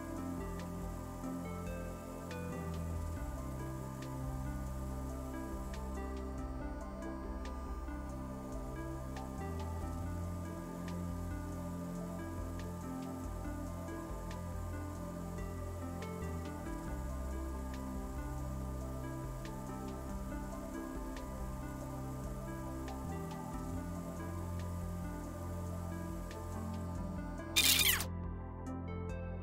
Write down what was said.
(no speech)